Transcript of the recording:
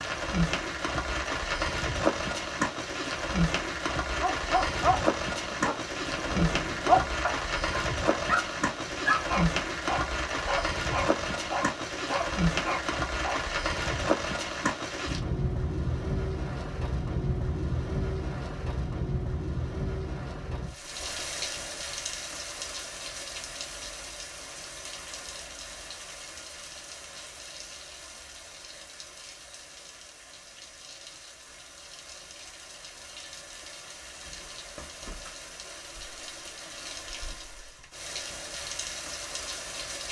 (no speech)